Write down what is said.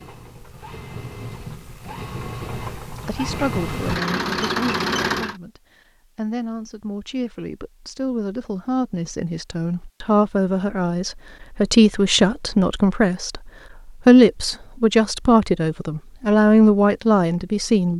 But he struggled for a moment with his reasons for judgment, and then answered more cheerfully, but still with a little hardness in his tone. Half over her eyes, her teeth were shut, not compressed. Her lips were just parted over them, allowing the white line to be seen